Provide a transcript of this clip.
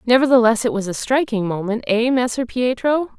Nevertheless, it was a striking moment, eh, Messer Pietro?